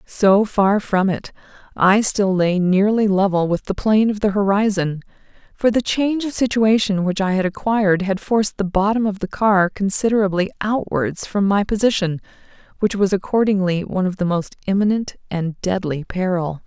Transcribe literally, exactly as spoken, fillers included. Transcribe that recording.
So far from it, I still lay nearly level with the plane of the horizon, for the change of situation which I had acquired had forced the bottom of the car considerably outwards from my position, which was accordingly one of the most imminent and deadly peril.